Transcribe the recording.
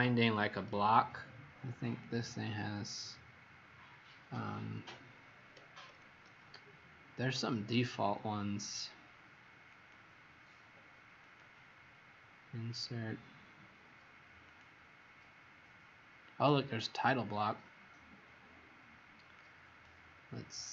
finding like a block. I think this thing has there's some default ones. Insert. Oh look, there's title block. Let's